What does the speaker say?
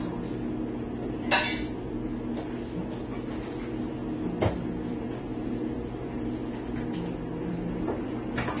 (no speech)